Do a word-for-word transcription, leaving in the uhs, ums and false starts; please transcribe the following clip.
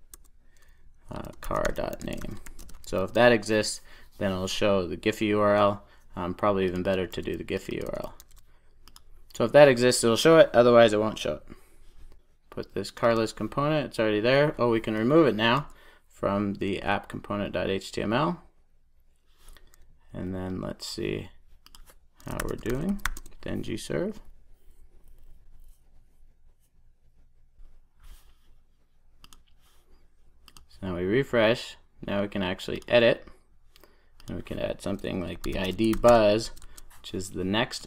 uh, car.name. So if that exists, then it'll show the Giphy U R L. Um, probably even better to do the Giphy U R L. So if that exists, it'll show it, otherwise it won't show it. Put this car list component, it's already there. Oh, we can remove it now from the app component.html. And then let's see how we're doing with ngserve. So now we refresh. Now we can actually edit, and we can add something like the I D buzz, which is the next